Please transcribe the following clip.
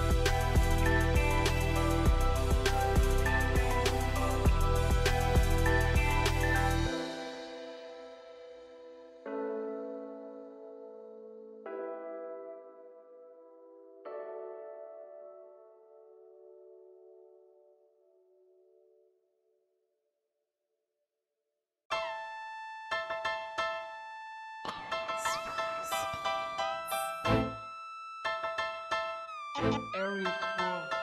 Eric